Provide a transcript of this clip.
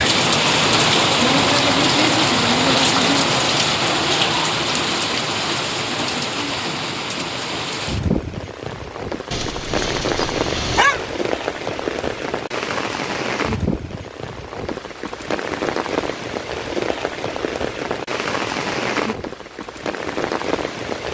(no speech)